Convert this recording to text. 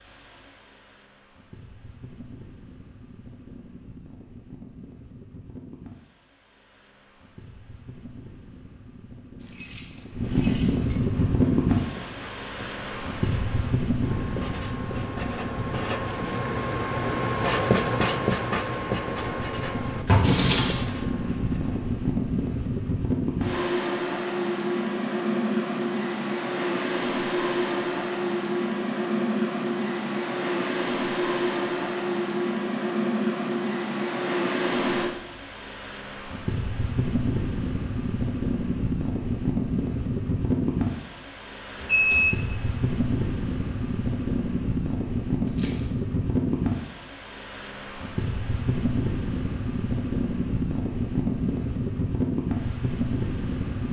(no speech)